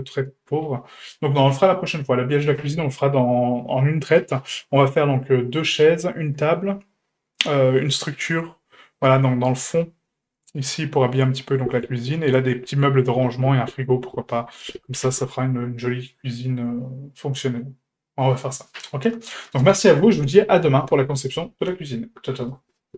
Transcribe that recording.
très pauvre. Donc non, on le fera la prochaine fois. L'habillage de la cuisine, on le fera en une traite. On va faire donc 2 chaises, une table, une structure, voilà, donc dans le fond, ici pour habiller un petit peu donc la cuisine, et là des petits meubles de rangement et un frigo, pourquoi pas. Comme ça fera une jolie cuisine fonctionnelle. On va faire ça, ok? Donc merci à vous, je vous dis à demain pour la conception de la cuisine. Ciao, ciao.